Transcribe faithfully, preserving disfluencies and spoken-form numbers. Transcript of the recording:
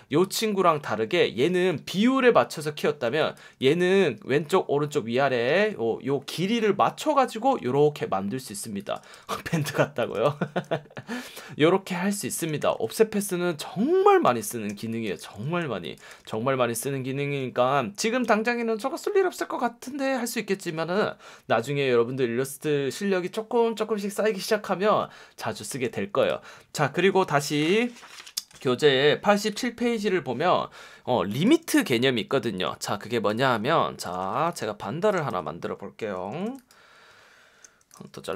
요 친구랑 다르게 얘는 비율에 맞춰서 키웠다면 얘는 왼쪽 오른쪽 위아래 요, 요 길이를 맞춰가지고 요렇게 만들 수 있습니다. 밴드 같다고요? 요렇게 할 수 있습니다. 옵셋 패스는 정말 많이 쓰는 기능이에요. 정말 많이 정말 많이 쓰는 기능이니까 지금 당장에는 저거 쓸 일 없을 것 같은데 할 수 있겠지만은 나중에 여러분들 일러스트 실력이 조금 조금씩 쌓이기 시작하면 자주 쓰게 될 거예요. 자, 그리고 다시 교재 팔십칠 페이지를 보면 어, 리미트 개념이 있거든요. 자, 그게 뭐냐 하면 자, 제가 반달을 하나 만들어 볼게요. 또